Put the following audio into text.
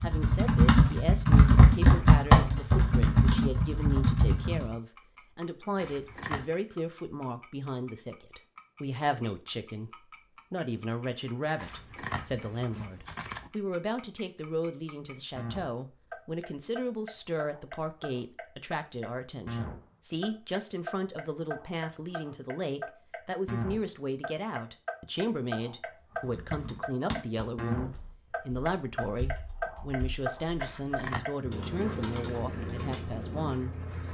Having said this, he asked me for the paper pattern of the footprint which he had given me to take care of, and applied it to a very clear footmark behind the thicket. "We have no chicken, not even a wretched rabbit," said the landlord. We were about to take the road leading to the chateau, when a considerable stir at the park gate attracted our attention. See, just in front of the little path leading to the lake, that was his nearest way to get out. The chambermaid, who had come to clean up the yellow room in the laboratory, when Monsieur Stangerson and his daughter returned from their walk at 1:30,